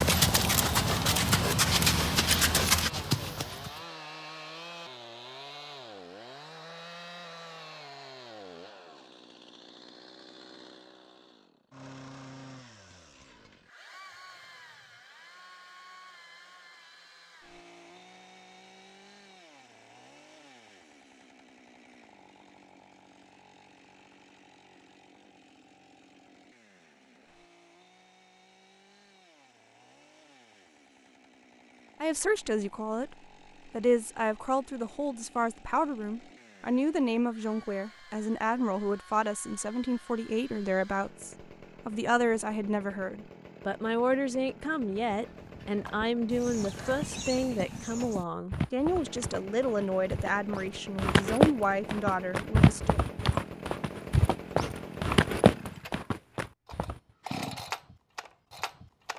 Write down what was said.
I have searched, as you call it. That is, I have crawled through the holds as far as the powder room. I knew the name of Jonquière as an admiral who had fought us in 1748 or thereabouts. Of the others I had never heard. But my orders ain't come yet, and I'm doing the first thing that come along. Daniel was just a little annoyed at the admiration with his own wife and daughter were bestowed.